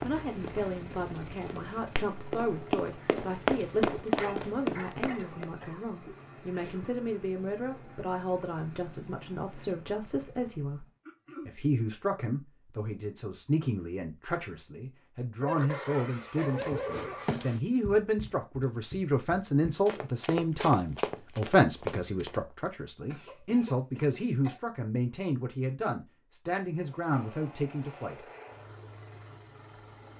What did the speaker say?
When I had him fairly inside my cab, my heart jumped so with joy that I feared lest at this last moment my aimlessness might go wrong. You may consider me to be a murderer, but I hold that I am just as much an officer of justice as you are. If he who struck him, though he did so sneakingly and treacherously, had drawn his sword and stood and faced him, then he who had been struck would have received offence and insult at the same time. Offence because he was struck treacherously, insult because he who struck him maintained what he had done, standing his ground without taking to flight.